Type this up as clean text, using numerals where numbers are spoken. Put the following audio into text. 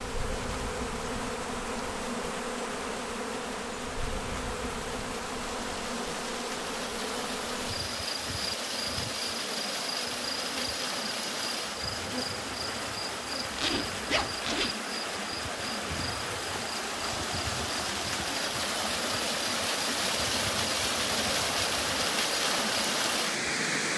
(no speech)